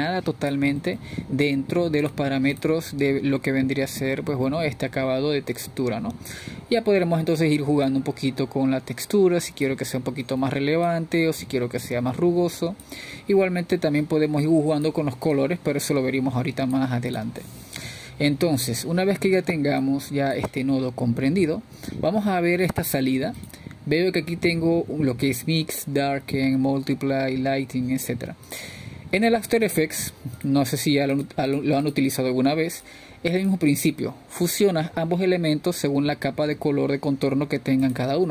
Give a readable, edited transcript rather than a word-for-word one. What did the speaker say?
totalmente dentro de los parámetros de lo que vendría a ser, pues bueno, este acabado de textura, ¿no? Ya podremos entonces ir jugando un poquito con la textura, si quiero que sea un poquito más relevante o si quiero que sea más rugoso. Igualmente también podemos ir jugando con los colores, pero eso lo veremos ahorita más adelante. Entonces, una vez que ya tengamos ya este nodo comprendido, vamos a ver esta salida. Veo que aquí tengo lo que es Mix, Darken, Multiply, Lighting, etc. En el After Effects, no sé si ya lo han utilizado alguna vez, es el mismo principio. Fusionas ambos elementos según la capa de color de contorno que tengan cada uno.